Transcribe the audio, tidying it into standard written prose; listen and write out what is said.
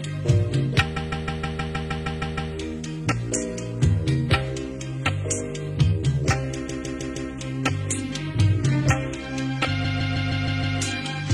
(no speech)